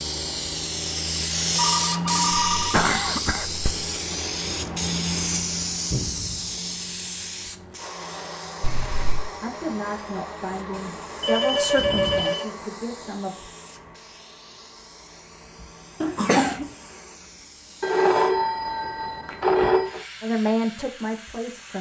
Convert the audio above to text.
I could not help finding several circumstances to give some of another man took my place